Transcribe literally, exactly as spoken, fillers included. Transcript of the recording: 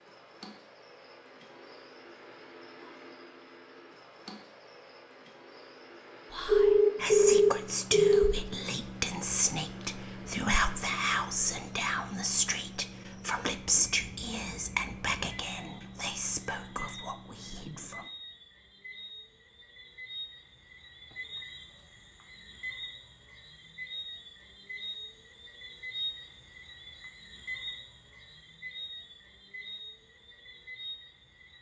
As secrets do, it leaked and sneaked throughout the house and down the street. From lips to ears and back again, they spoke of what we hid from.